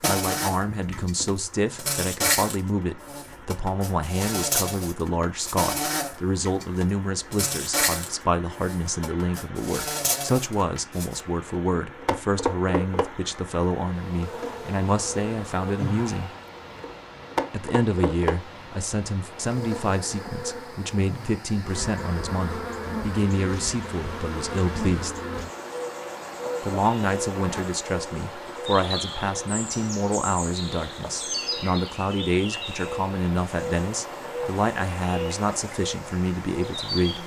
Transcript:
My right arm had become so stiff that I could hardly move it. The palm of my hand was covered with a large scar, the result of the numerous blisters caused by the hardness and the length of the work. Such was, almost word for word, the first harangue with which the fellow honored me, and I must say I found it amusing. At the end of a year, I sent him 75 sequins, which made 15% on his money. He gave me a receipt for it, but was ill-pleased. The long nights of winter distressed me, for I had to pass 19 mortal hours in darkness, and on the cloudy days, which are common enough at Venice, the light I had was not sufficient for me to be able to read.